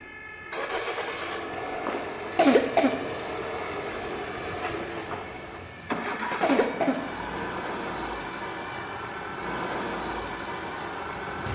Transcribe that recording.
(no speech)